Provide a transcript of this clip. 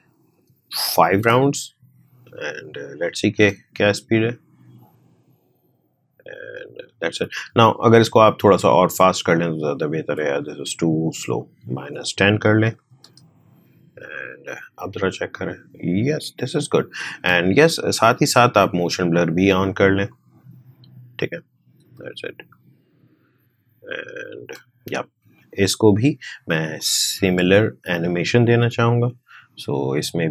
5 rounds and let's see क्या speed है and that's it. Now अगर इसको आप थोड़ा सा और फास्ट कर लें तो ज़्यादा बेहतर है. This is too slow. -10 कर लें and अब ज़रा चेक करें. Yes, this is good. And yes, साथ ही साथ आप मोशन ब्लर भी ऑन कर लें. ठीक है, that's it. And yeah, इसको भी मैं सिमिलर एनिमेशन देना चाहूँगा. So इसमें